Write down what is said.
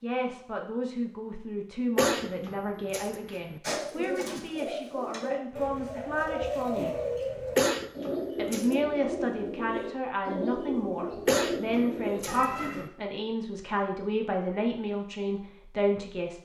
Yes, but those who go through too much of it never get out again. Where would you be if she got a round promise of marriage from you? It was merely a study of character and nothing more. Then the friends parted and Ames was carried away by the night mail train down to Guest